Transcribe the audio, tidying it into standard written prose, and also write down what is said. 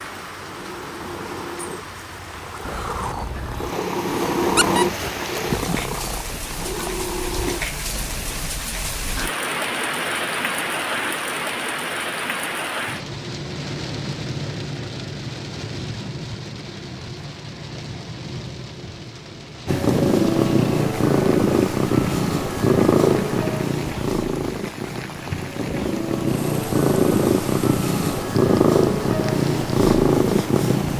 (no speech)